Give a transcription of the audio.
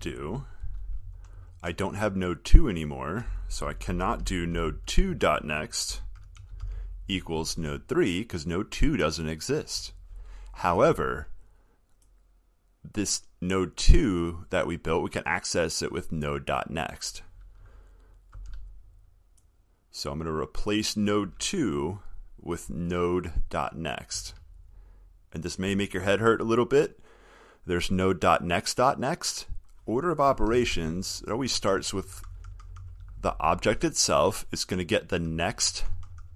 do. I don't have node 2 anymore, so I cannot do node 2.next equals node 3 because node 2 doesn't exist. However, this node 2 that we built, we can access it with node.next. So I'm going to replace node 2 with node.next. And this may make your head hurt a little bit. There's node.next.next. Order of operations, it always starts with the object itself. It's going to get the next